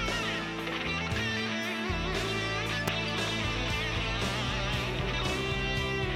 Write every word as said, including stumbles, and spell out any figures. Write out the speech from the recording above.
(no speech)